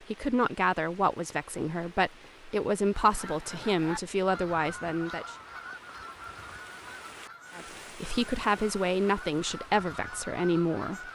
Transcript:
He could not gather what was vexing her, but it was impossible to him to feel otherwise than that if he could have his way, nothing should ever vex her any more.